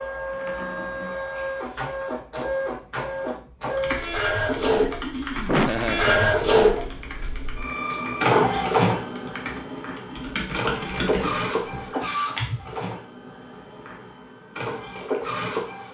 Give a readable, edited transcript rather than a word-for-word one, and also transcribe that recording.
(no speech)